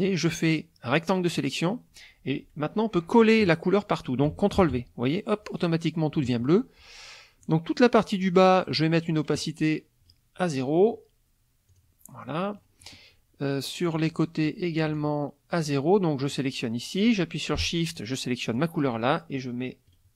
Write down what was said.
Et je fais rectangle de sélection, et maintenant on peut coller la couleur partout, donc CTRL V, vous voyez, hop, automatiquement tout devient bleu. Donc toute la partie du bas, je vais mettre une opacité à 0, voilà. Sur les côtés également à 0, donc je sélectionne ici, j'appuie sur Shift, je sélectionne ma couleur là, et je mets